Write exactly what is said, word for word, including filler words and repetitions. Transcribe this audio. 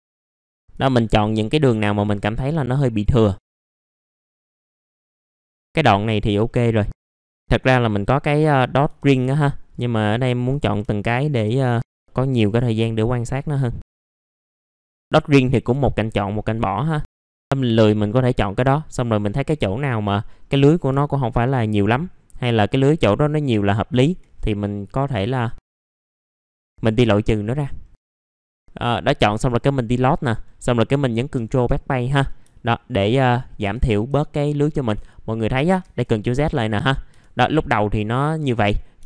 Đó, mình chọn những cái đường nào mà mình cảm thấy là nó hơi bị thừa. Cái đoạn này thì ok rồi. Thật ra là mình có cái uh, dot ring á ha, nhưng mà ở đây em muốn chọn từng cái để uh, có nhiều cái thời gian để quan sát nó hơn. Dot ring thì cũng một cạnh chọn một cạnh bỏ ha. Mình lười mình có thể chọn cái đó, xong rồi mình thấy cái chỗ nào mà cái lưới của nó cũng không phải là nhiều lắm, hay là cái lưới chỗ đó nó nhiều là hợp lý, thì mình có thể là mình đi loại trừ nó ra. À, đó, chọn xong rồi cái mình đi load nè, xong rồi cái mình nhấn Control Backpay ha. Đó, để uh, giảm thiểu bớt cái lưới cho mình. Mọi người thấy á, đây Control Z lại nè ha. Đó, lúc đầu thì nó như vậy,